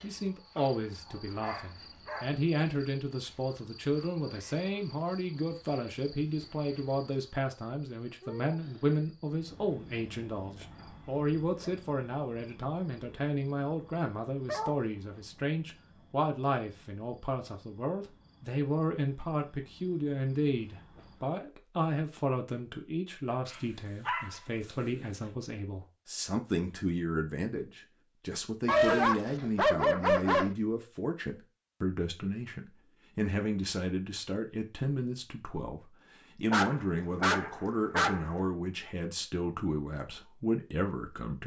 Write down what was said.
He seemed always to be laughing, and he entered into the sports of the children with the same hearty good fellowship he displayed toward those pastimes in which the men and women of his own age indulged. Or he would sit for an hour at a time entertaining my old grandmother with stories of his strange, wild life in all parts of the world. They were in part peculiar indeed, but I have followed them to each last detail as faithfully as I was able. Something to your advantage. Just what they put in the agony column when they leave you a fortune. Her destination, in having decided to start at 10 minutes to 12, in wondering whether the quarter of an hour which had still to elapse would ever come to